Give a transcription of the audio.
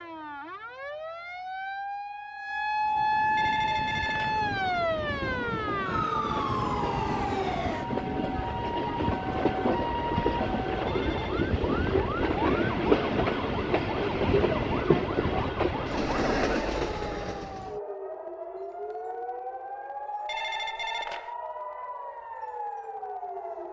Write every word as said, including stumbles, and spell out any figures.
(no speech)